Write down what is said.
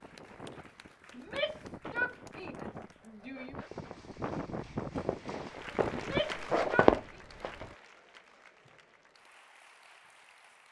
Mr. Penis, do you?